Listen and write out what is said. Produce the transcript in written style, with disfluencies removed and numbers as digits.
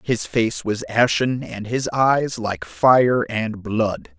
His face was ashen and his eyes like fire and blood.